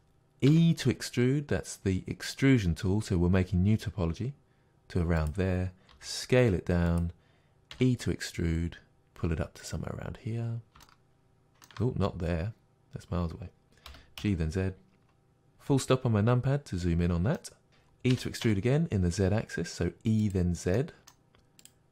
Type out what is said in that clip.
E to extrude, that's the extrusion tool, so we're making new topology to around there, scale it down, E to extrude, pull it up to somewhere around here. Oh, not there, that's miles away. G then Z. Full stop on my numpad to zoom in on that. E to extrude again in the Z axis, so E then Z.